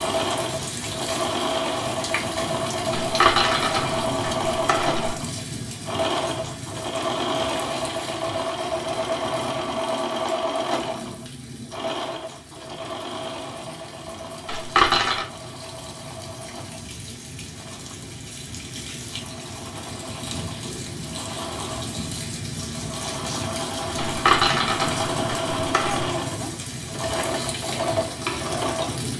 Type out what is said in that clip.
(no speech)